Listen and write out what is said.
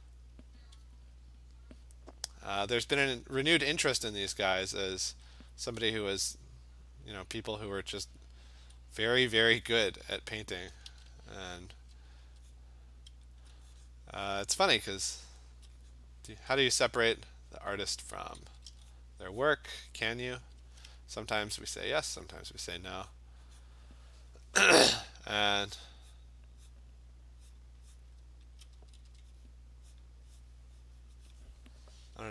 There's been a renewed interest in these guys as somebody who is, people who are just very, very good at painting. And it's funny because how do you separate the artist from their work? Can you? Sometimes we say yes, sometimes we say no. And